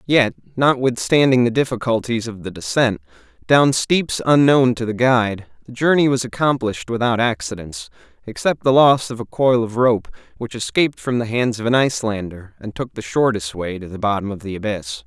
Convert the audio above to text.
Yet, notwithstanding the difficulties of the descent, down steeps unknown to the guide, the journey was accomplished without accidents, except the loss of a coil of rope, which escaped from the hands of an Icelander and took the shortest way to the bottom of the abyss.